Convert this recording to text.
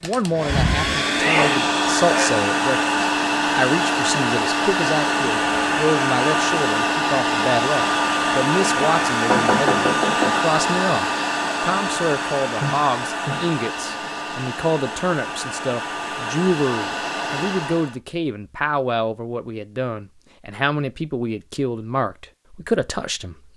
One morning I happened to turn over the salt cellar at breakfast. I reached for some of it as quick as I could, go over my left shoulder and kick off the bad luck. But Miss Watson was ahead of me and crossed me off. Tom Sawyer called the hogs ingots, and we called the turnips and stuff jewelry. And we would go to the cave and powwow over what we had done, and how many people we had killed and marked. We could have touched him.